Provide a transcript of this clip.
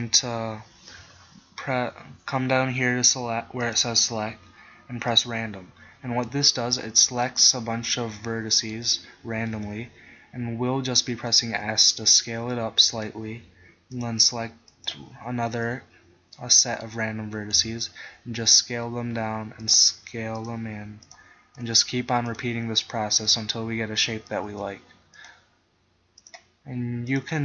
to come down here to select where it says select and press random. And what this does, it selects a bunch of vertices randomly, and we'll just be pressing S to scale it up slightly, and then select a set of random vertices and just scale them down and scale them in, and just keep on repeating this process until we get a shape that we like. And you can